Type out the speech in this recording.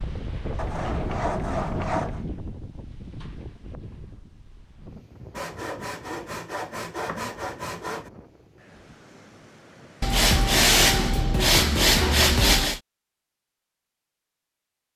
(no speech)